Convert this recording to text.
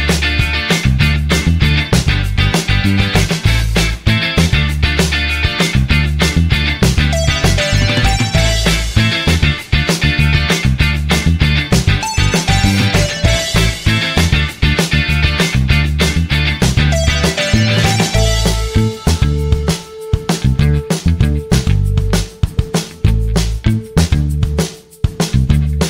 (no speech)